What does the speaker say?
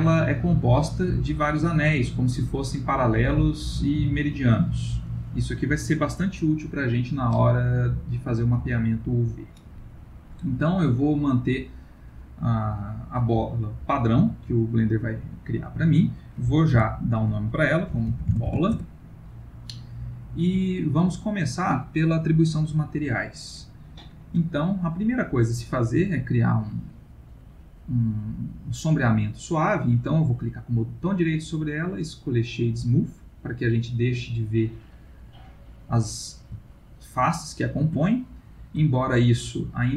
ela é composta de vários anéis, como se fossem paralelos e meridianos. Isso aqui vai ser bastante útil para a gente na hora de fazer o mapeamento UV. Então eu vou manter a bola padrão que o Blender vai criar para mim. Vou já dar um nome para ela, como bola. E vamos começar pela atribuição dos materiais. Então, a primeira coisa a se fazer é criar um sombreamento suave. Então eu vou clicar com o botão direito sobre ela e escolher Shade Smooth, para que a gente deixe de ver as faces que a compõem. Embora isso ainda